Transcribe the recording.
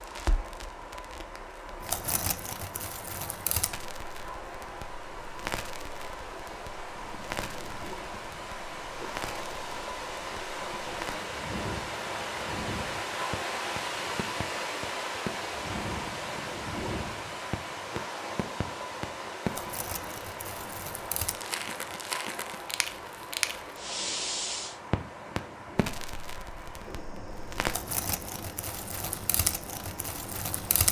(no speech)